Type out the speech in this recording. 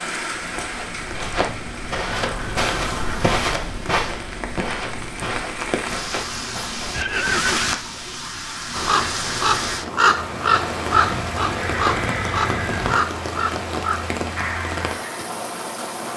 (no speech)